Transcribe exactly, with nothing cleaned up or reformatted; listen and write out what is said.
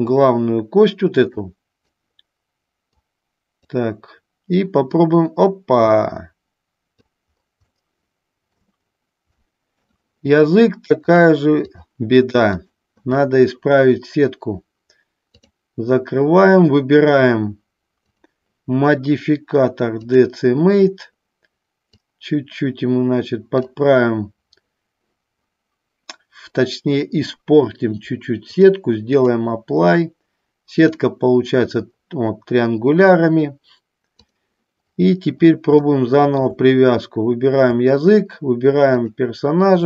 главную кость вот эту. Так, и попробуем. Опа! Язык такая же беда. Надо исправить сетку. Закрываем, выбираем модификатор Decimate. Чуть-чуть ему, значит, подправим. Точнее, испортим чуть-чуть сетку. Сделаем Apply. Сетка получается вот, триангулярами. И теперь пробуем заново привязку. Выбираем язык, выбираем персонажа.